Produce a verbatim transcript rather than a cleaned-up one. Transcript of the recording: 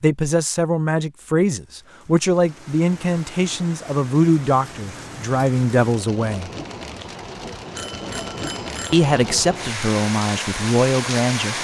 They possess several magic phrases, which are like the incantations of a voodoo doctor driving devils away. He had accepted her homage with royal grandeur,